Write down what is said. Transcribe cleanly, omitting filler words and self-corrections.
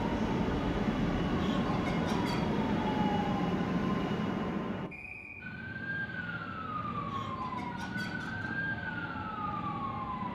(no speech)